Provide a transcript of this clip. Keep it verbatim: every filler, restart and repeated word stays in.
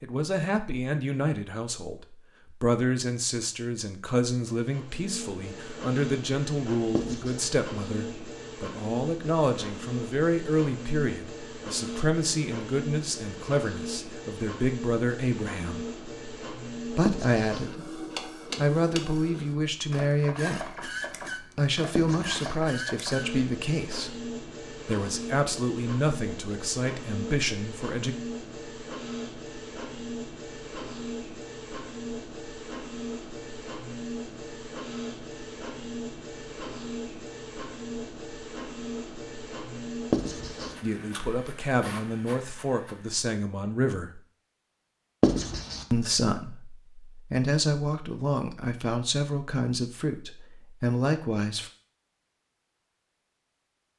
It was a happy and united household, brothers and sisters and cousins living peacefully under the gentle rule of the good stepmother, but all acknowledging from a very early period the supremacy in goodness and cleverness of their big brother Abraham. But, I added, I rather believe you wish to marry again. I shall feel much surprised if such be the case. There was absolutely nothing to excite ambition for education. Immediately put up a cabin on the North Fork of the Sangamon River. In the sun, and as I walked along I found several kinds of fruit, and likewise